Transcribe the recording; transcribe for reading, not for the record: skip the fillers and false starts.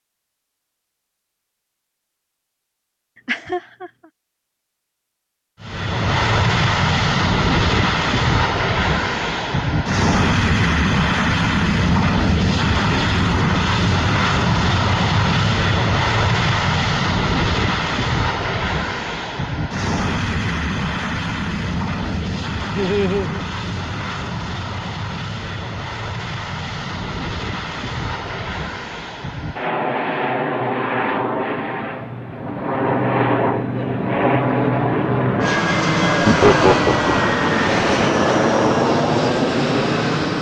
(no speech)